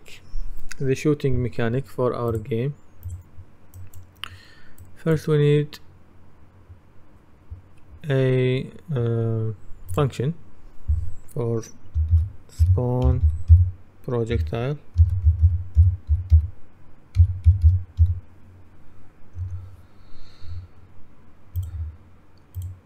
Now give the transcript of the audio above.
the shooting mechanic for our game. First we need a function for spawn projectile.